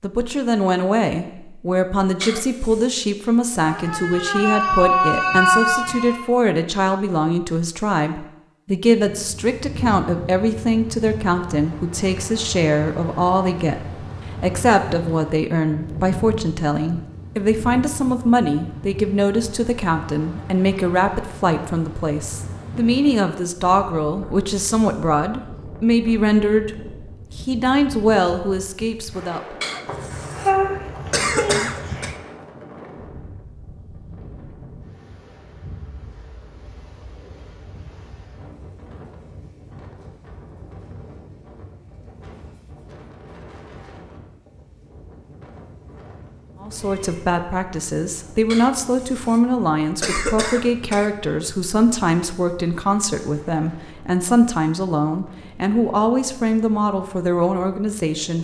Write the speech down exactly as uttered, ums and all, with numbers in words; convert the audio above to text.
The butcher then went away, whereupon the gypsy pulled the sheep from a sack into which he had put it and substituted for it a child belonging to his tribe. They give a strict account of everything to their captain, who takes his share of all they get, except of what they earn by fortune-telling. If they find a sum of money, they give notice to the captain and make a rapid flight from the place. The meaning of this doggerel, which is somewhat broad, may be rendered, "He dines well who escapes without..." sorts of bad practices, they were not slow to form an alliance with profligate characters who sometimes worked in concert with them, and sometimes alone, and who always framed the model for their own organization